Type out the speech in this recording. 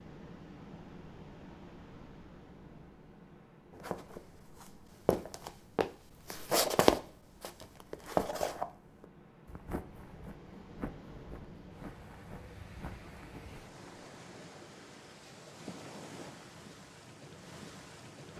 (no speech)